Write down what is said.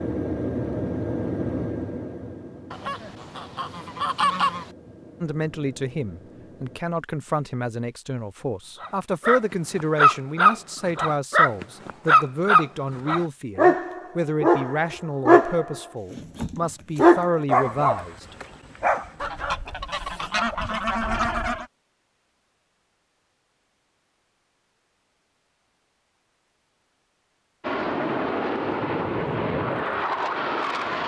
Fundamentally to him, and cannot confront him as an external force. After further consideration, we must say to ourselves that the verdict on real fear, whether it be rational or purposeful, must be thoroughly revised.